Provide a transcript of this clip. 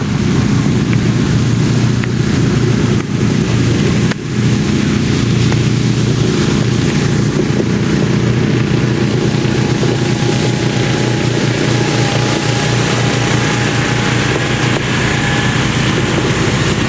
(no speech)